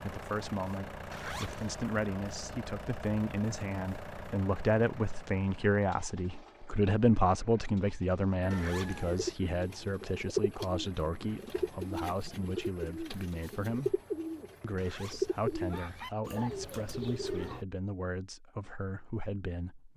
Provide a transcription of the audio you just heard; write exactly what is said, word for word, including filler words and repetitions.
At the first moment, with instant readiness, he took the thing in his hand and looked at it with feigned curiosity. Could it have been possible to convict the other man merely because he had surreptitiously caused the doorkey of the house in which he lived to be made for him? Gracious, how tender, how inexpressibly sweet had been the words of her who had been